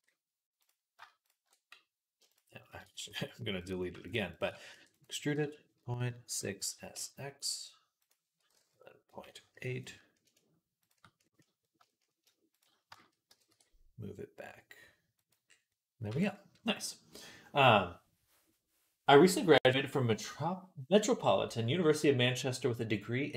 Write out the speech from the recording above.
I'm going to delete it again, but extruded 0.6sx, then 0.8, move it back. There we go. Nice. I recently graduated from Metropolitan University of Manchester with a degree